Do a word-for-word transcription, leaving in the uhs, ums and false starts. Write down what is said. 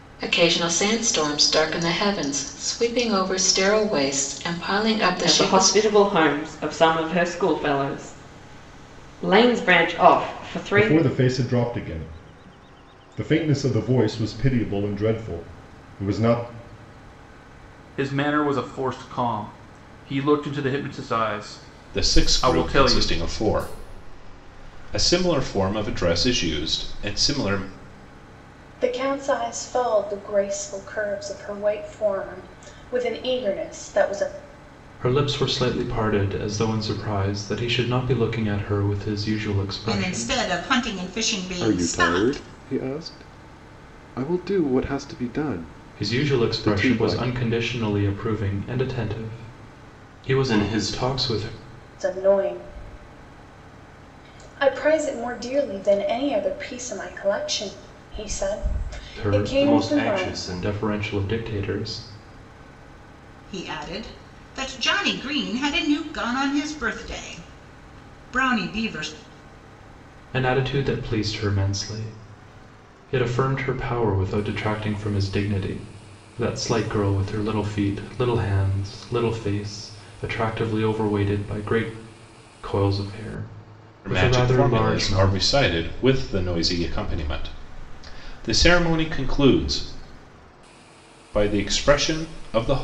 Occasional sandstorms darken the heavens, sweeping over sterile wastes and piling up the, the hospitable homes of some of her schoolfellows. Lanes branch off for three... Before the face had dropped again. The faintness of the voice was pitiable and dreadful. It was not... His manner was a forced calm. He looked into the hypnotist's eyes. The sixth group consisting you. of four. A similar form of address is used, and similar... The Count's eyes followed the graceful curves of her white form with an eagerness that was a... Her lips were slightly parted, as though in surprise that he should not be looking at her with his usual expression. And instead of hunting and fishing being Are you stopped? tired? He asked. I will do what has to be done. His usual expression was unconditionally approving and attentive. He was in his talks with her. It's annoying. I prize it more dearly than any other piece of my collection, he said. Her it came most anxious and deferential of dictators. He added that Johnny Green had a new gun on his birthday. Brownie Beaver's... An attitude that pleased her immensely. It affirmed her power without detracting from his dignity. That slight girl with her little feet, little hands, little face, attractively overweighted by great coils of hair. Magic formulas are recited with the noisy accompaniment. The ceremony concludes by the expression of the